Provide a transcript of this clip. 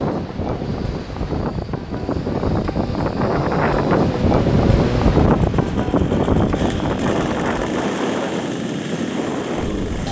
(no speech)